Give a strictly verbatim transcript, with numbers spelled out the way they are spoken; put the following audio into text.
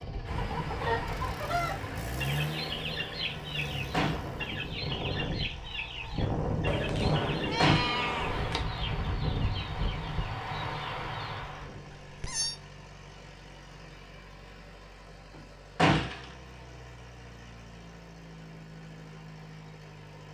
(no speech)